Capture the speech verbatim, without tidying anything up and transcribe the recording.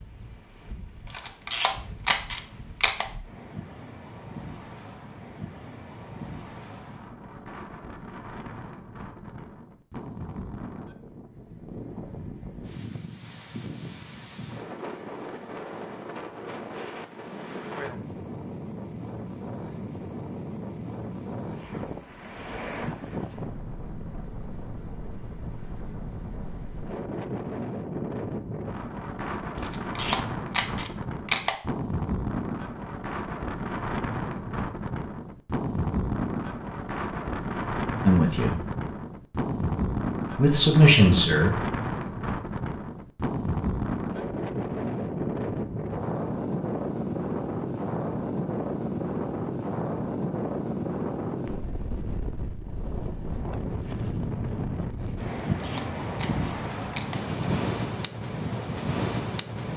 I'm with you. With submission, sir.